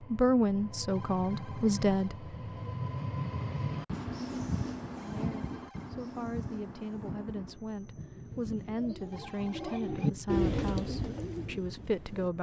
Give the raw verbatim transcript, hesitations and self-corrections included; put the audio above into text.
Berwin, so-called, was dead. And there, so far as the obtainable evidence went, was an end to the strange tenant of the silent house. She was fit to go about